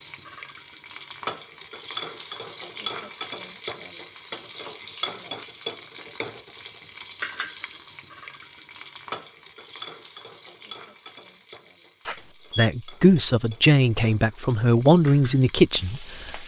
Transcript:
That goose of a Jane came back from her wanderings in the kitchen